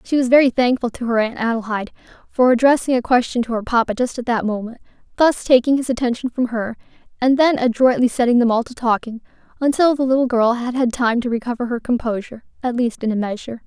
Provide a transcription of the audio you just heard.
She was very thankful to her Aunt Adelheid for addressing a question to her papa just at that moment, thus taking his attention from her, and then adroitly setting them all to talking, until the little girl had had time to recover her composure, at least in a measure.